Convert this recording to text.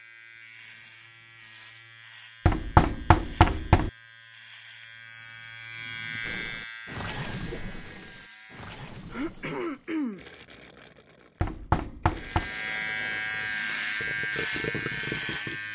(no speech)